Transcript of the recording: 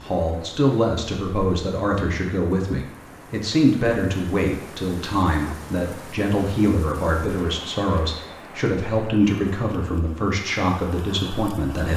Paul, still less to propose that Arthur should go with me. It seemed better to wait till time, that gentle healer of our bitterest sorrows, should have helped him to recover from the first shock of the disappointment that had